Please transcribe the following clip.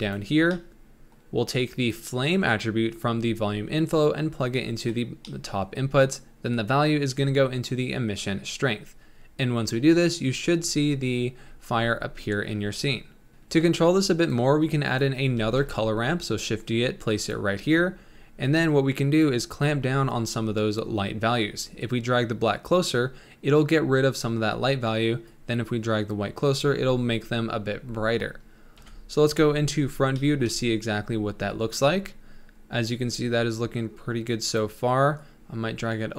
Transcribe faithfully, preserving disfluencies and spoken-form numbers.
Down here, we'll take the flame attribute from the volume inflow and plug it into the, the top inputs. Then the value is going to go into the emission strength. And once we do this, you should see the fire appear in your scene. To control this a bit more, we can add in another color ramp. So Shift D it, place it right here. And then what we can do is clamp down on some of those light values. If we drag the black closer, it'll get rid of some of that light value. Then if we drag the white closer, it'll make them a bit brighter. So let's go into front view to see exactly what that looks like. As you can see, that is looking pretty good so far. I might drag it